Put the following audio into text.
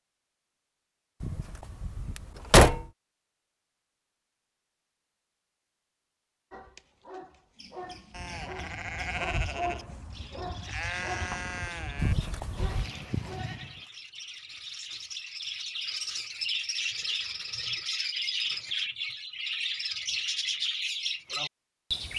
(no speech)